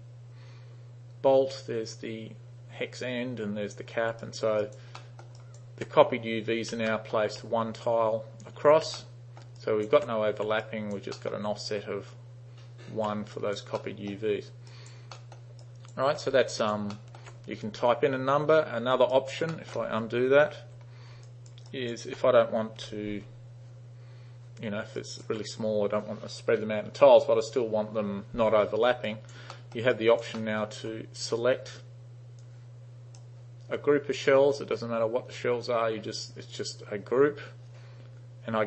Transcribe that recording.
bolt, there's the hex end, and there's the cap, and so the copied UVs are now placed one tile across, so we've got no overlapping, we've just got an offset of 1 for those copied UVs. Alright, so that's you can type in a number. Another option, if I undo that, is if I don't want to, if it's really small, I don't want to spread them out in tiles, but I still want them not overlapping, you have the option now to select a group of shells. It doesn't matter what the shells are, it's just a group, and I